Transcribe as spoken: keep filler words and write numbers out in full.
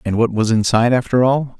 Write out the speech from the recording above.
And what was inside after all?